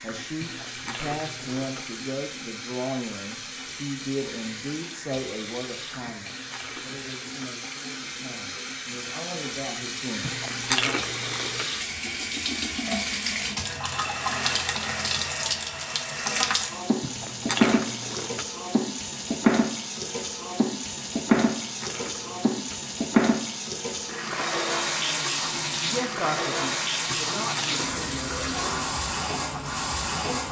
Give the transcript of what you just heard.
As she passed him to go to the drawing room, she did indeed say a word of kindness, but it was in a forced tone. It was only about his Yes, Socrates, but not in the same way as